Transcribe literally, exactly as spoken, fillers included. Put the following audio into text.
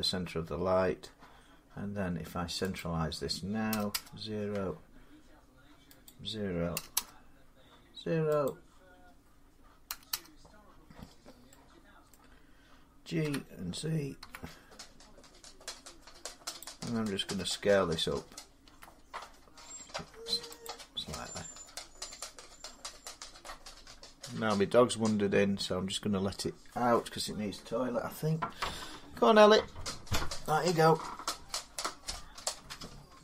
the center of the light, and then if I centralize this now, zero, zero, zero, G and Z, and I'm just going to scale this up slightly. Now my dog's wandered in, so I'm just going to let it out because it needs a toilet, I think. Go on, Ellie. There you go.